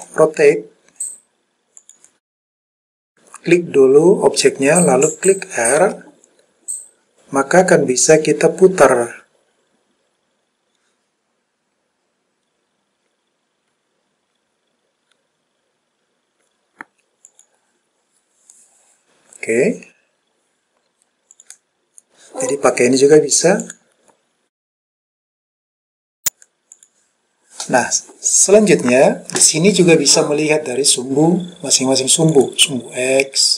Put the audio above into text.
rotate, klik dulu objeknya, lalu klik R, maka akan bisa kita putar. Oke. Jadi pakai ini juga bisa. Nah, selanjutnya di sini juga bisa melihat dari sumbu, masing-masing sumbu X,